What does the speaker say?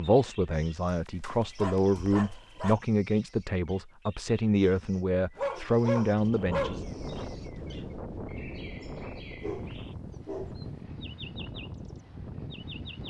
convulsed with anxiety, crossed the lower room, knocking against the tables, upsetting the earthenware, throwing down the benches.